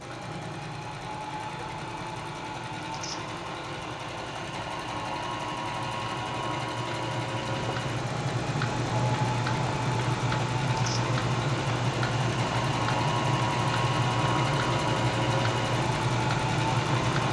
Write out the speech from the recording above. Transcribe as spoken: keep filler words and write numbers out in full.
(no speech)